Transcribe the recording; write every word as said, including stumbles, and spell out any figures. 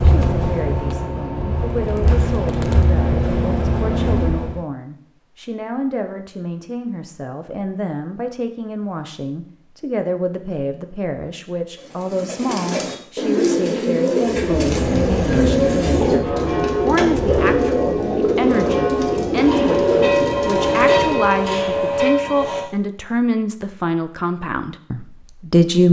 She was a very decent woman, the widow of a soldier who died before his four children were born. She now endeavored to maintain herself and them by taking in washing, together with the pay of the parish, which, although small, she received very thankfully and managed. Born is the actual, the energy, the intellect, which actualizes the potential and determines the final compound. Did you